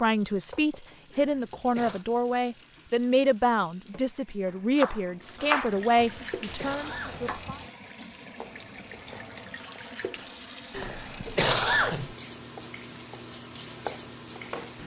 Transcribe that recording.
sprang to his feet, hid in the corner of a doorway, then made a bound, disappeared, reappeared, scampered away, returned to a spot.